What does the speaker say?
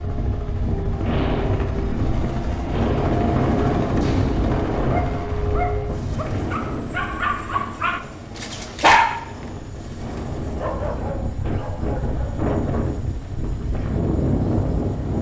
(no speech)